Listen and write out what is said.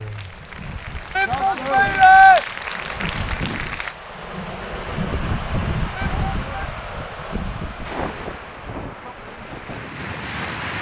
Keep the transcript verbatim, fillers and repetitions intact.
(no speech)